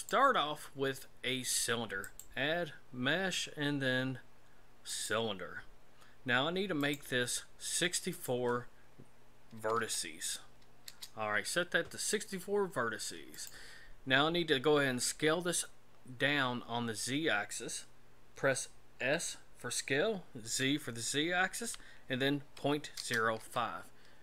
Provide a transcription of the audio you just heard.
start off with a cylinder. Add mesh and then cylinder. Now I need to make this 64 vertices. Alright, set that to 64 vertices. Now I need to go ahead and scale this down on the Z-axis. Press S for scale, Z for the Z-axis, and then 0.05.